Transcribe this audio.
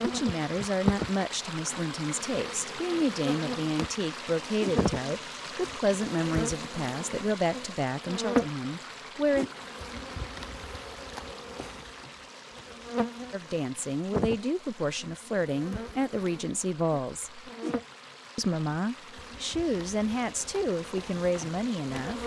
Witching matters are not much to Miss Linton's taste, being a dame of the antique, brocaded type, with pleasant memories of the past that go back to Bath and Cheltenham, where of dancing with a due proportion of flirting at the Regency balls. Mamma. Shoes and hats, too, if we can raise money enough.